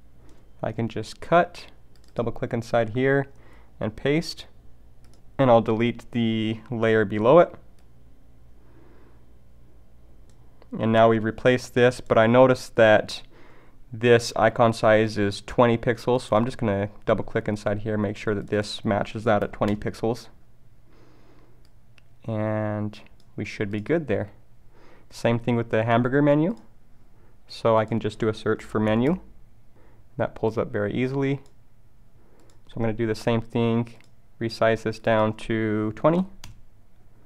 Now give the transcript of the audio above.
I can just cut, double click inside here, and paste, and I'll delete the layer below it. And now we replace this, but I noticed that this icon size is 20 pixels, so I'm just going to double click inside here, make sure that this matches that at 20 pixels. And we should be good there. Same thing with the hamburger menu. So I can just do a search for menu. That pulls up very easily. So I'm going to do the same thing, resize this down to 20.